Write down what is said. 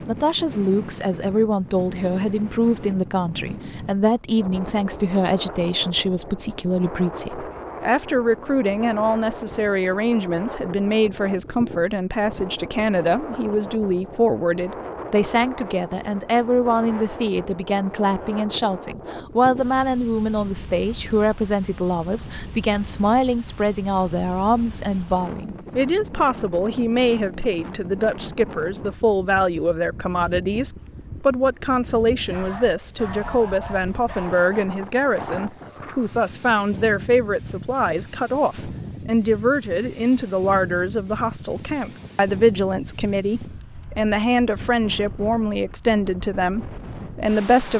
Natasha's looks, as everyone told her, had improved in the country, and that evening, thanks to her agitation, she was particularly pretty. After recruiting and all necessary arrangements had been made for his comfort and passage to Canada, he was duly forwarded. They sang together, and everyone in the theatre began clapping and shouting, while the man and woman on the stage, who represented lovers, began smiling, spreading out their arms and bowing. It is possible he may have paid to the Dutch skippers the full value of their commodities, but what consolation was this to Jacobus van Poffenburgh and his garrison, who thus found their favorite supplies cut off and diverted into the larders of the hostile camp by the Vigilance Committee, and the hand of friendship warmly extended to them, and the best of